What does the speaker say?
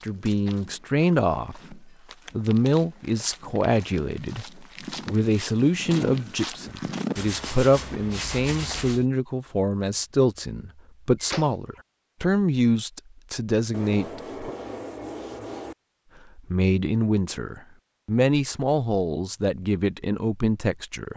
After being strained off, the milk is coagulated with a solution of gypsum. It is put up in the same cylindrical form as Stilton, but smaller. The term used to designate made in winter. Many small holes that give it an open texture.